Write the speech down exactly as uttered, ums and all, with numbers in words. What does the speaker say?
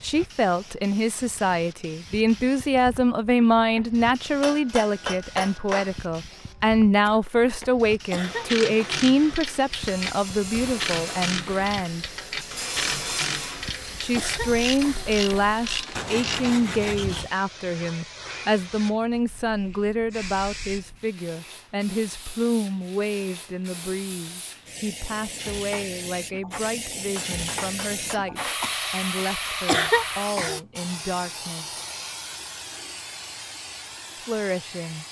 She felt in his society the enthusiasm of a mind naturally delicate and poetical, and now first awakened to a keen perception of the beautiful and grand. She strained a last aching gaze after him as the morning sun glittered about his figure and his plume waved in the breeze. He passed away like a bright vision from her sight and left her all in darkness. Flourishing